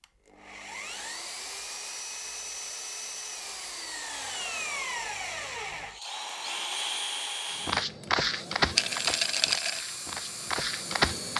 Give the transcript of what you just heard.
(no speech)